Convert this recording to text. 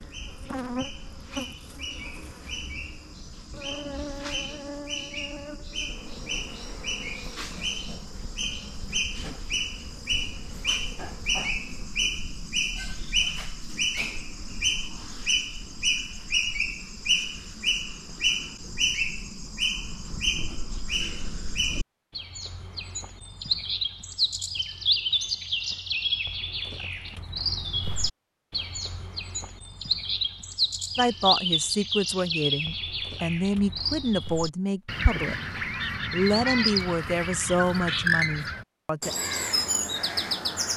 I thought his secrets were hidden, and them he couldn't afford to make public. Let him be worth ever so much money.